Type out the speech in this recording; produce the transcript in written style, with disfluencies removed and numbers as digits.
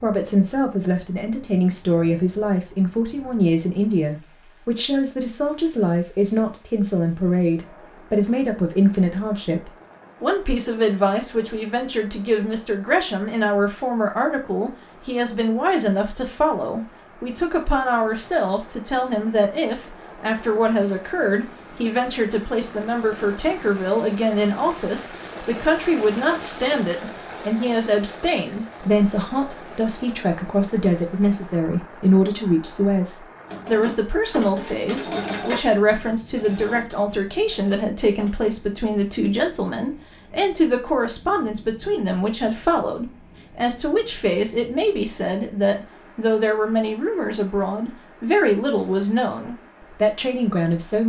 Roberts himself has left an entertaining story of his life in 41 Years in India, which shows that a soldier's life is not tinsel and parade, but is made up of infinite hardship. One piece of advice which we ventured to give Mr. Gresham in our former article, he has been wise enough to follow. We took upon ourselves to tell him that if, after what has occurred, he ventured to place the member for Tankerville again in office, the country would not stand it, and he has abstained. Thence a hot, dusty trek across the desert was necessary in order to reach Suez. There was the personal phase, which had reference to the direct altercation that had taken place between the two gentlemen, and to the correspondence between them which had followed, as to which phase it may be said that, though there were many rumors abroad, very little was known. That training ground of so